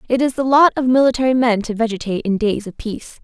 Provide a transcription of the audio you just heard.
It is the lot of military men to vegetate in days of peace.